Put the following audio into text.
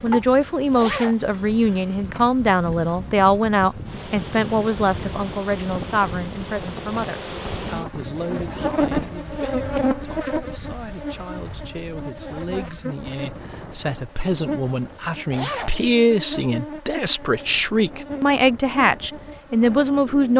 When the joyful emotions of reunion had calmed down a little, they all went out and spent what was left of Uncle Reginald's sovereign in presents for Mother. The cart was loaded high, and the very top beside a child's chair with its legs in the air sat a peasant woman uttering piercing and desperate shrieks. My egg to hatch, in the bosom of whose